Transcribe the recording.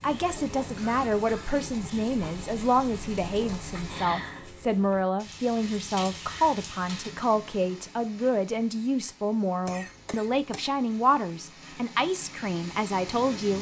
"I guess it doesn't matter what a person's name is as long as he behaves himself," said Marilla, feeling herself called upon to inculcate a good and useful moral. "The Lake of Shining Waters and ice cream, as I told you.